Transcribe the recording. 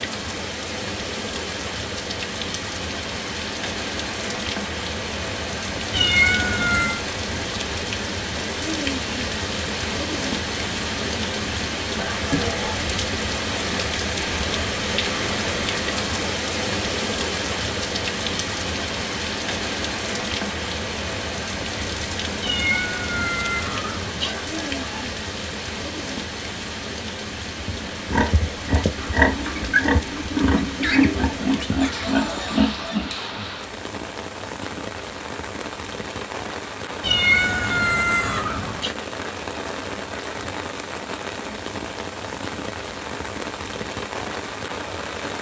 (no speech)